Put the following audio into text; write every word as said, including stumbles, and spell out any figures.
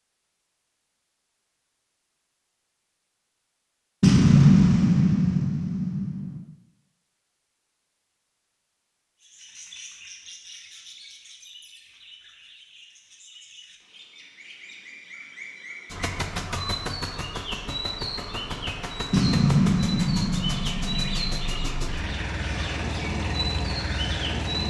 (no speech)